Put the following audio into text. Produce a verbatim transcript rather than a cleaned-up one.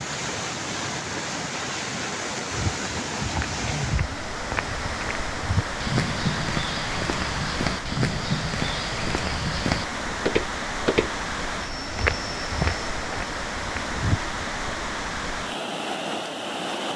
(no speech)